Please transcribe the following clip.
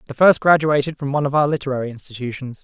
The first graduated from one of our literary institutions.